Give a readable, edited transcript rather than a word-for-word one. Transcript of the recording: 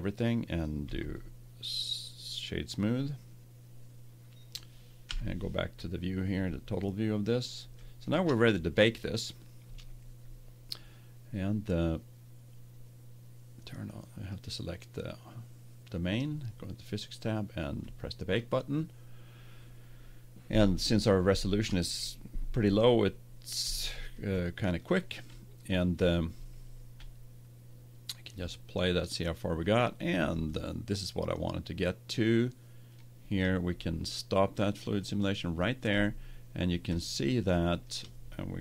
everything and do shade smooth and go back to the view here, the total view of this. So now we're ready to bake this, and turn on. I have to select the main, go to the physics tab and press the bake button, and since our resolution is pretty low, it's kind of quick, and I can just play that, see how far we got, and this is what I wanted to get to. Here we can stop that fluid simulation right there, and you can see that, and we